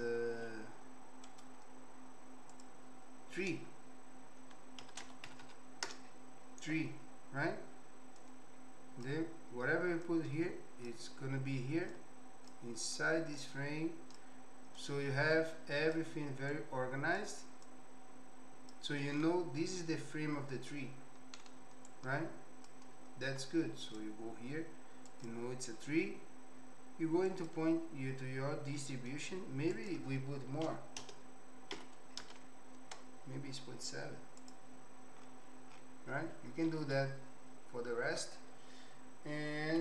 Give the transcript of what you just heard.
3, right? And then whatever you put here, it's gonna be here inside this frame, so you have everything very organized, so you know this is the frame of the tree, right? That's good. So you go here, you know it's a tree. You're going to point you to your distribution. Maybe we put more, maybe it's 0.7, right? You can do that for the rest. And